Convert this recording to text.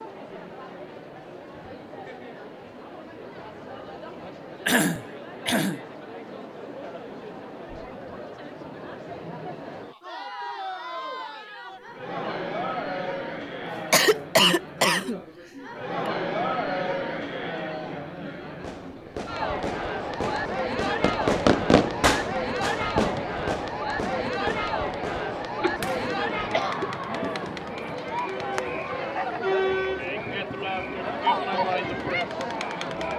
(no speech)